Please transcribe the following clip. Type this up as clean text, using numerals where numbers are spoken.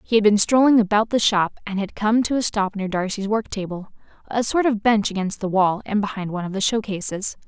He had been strolling about the shop and had come to a stop near Darcy's work table, a sort of bench against the wall and behind one of the showcases.